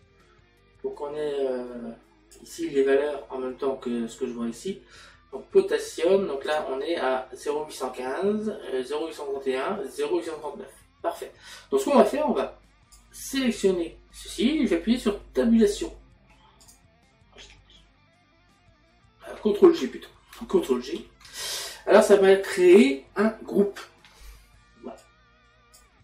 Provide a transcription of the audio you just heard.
Donc on est ici les valeurs en même temps que ce que je vois ici. Donc potassium, donc là on est à 0,815, 0,831, 0,839. Parfait. Donc ce qu'on va faire, on va sélectionner ceci, je vais appuyer sur tabulation. CTRL G plutôt. CTRL G. Alors ça va créer un groupe. Voilà.